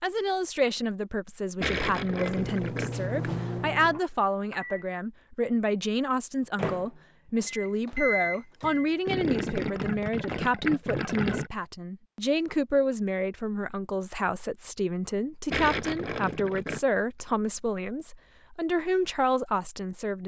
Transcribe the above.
As an illustration of the purposes which a patent was intended to serve, I add the following epigram, written by Jane Austen's uncle, Mr. Lee Perrot, on reading in a newspaper the marriage of Captain Foote to Miss Patten. Jane Cooper was married from her uncle's house at Steventon to Captain, afterwards Sir, Thomas Williams, under whom Charles Austen served